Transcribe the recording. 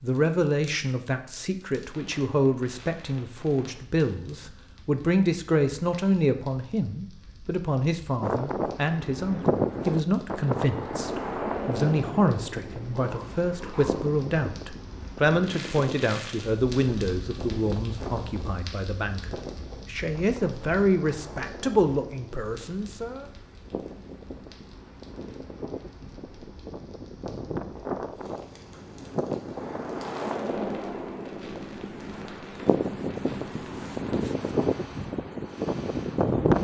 The revelation of that secret which you hold respecting the forged bills would bring disgrace not only upon him, but upon his father and his uncle. He was not convinced. He was only horror-stricken by the first whisper of doubt. Clement had pointed out to her the windows of the rooms occupied by the banker. "She is a very respectable-looking person, sir."